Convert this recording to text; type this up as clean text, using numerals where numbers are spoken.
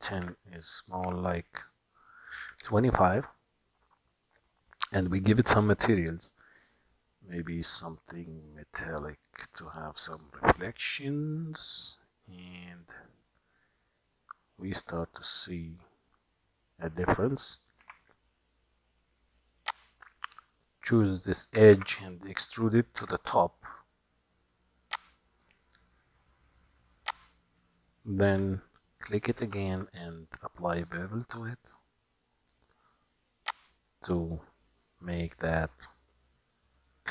10 is more like 25, and we give it some materials, maybe something metallic to have some reflections, and we start to see a difference. Choose this edge and extrude it to the top. Then click it again and apply bevel to it to make that